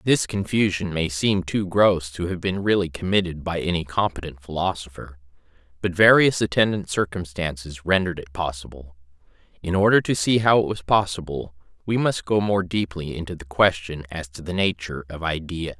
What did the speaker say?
This confusion may seem too gross to have been really committed by any competent philosopher, but various attendant circumstances rendered it possible. In order to see how it was possible, we must go more deeply into the question as to the nature of idea